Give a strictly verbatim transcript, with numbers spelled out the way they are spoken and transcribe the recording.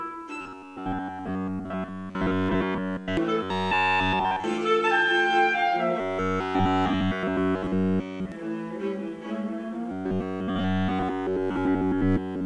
(no speech)